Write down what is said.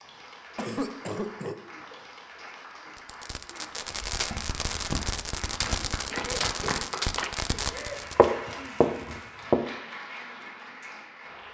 (no speech)